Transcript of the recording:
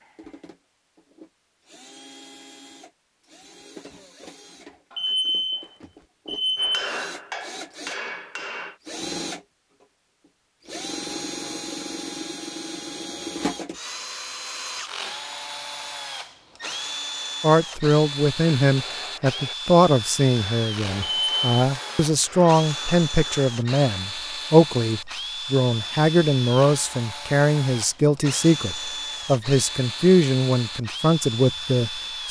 Heart thrilled within him at the thought of seeing her again. It was a strong pen picture of the man, Oakley, grown haggard and morose from carrying his guilty secret, of his confusion when confronted with the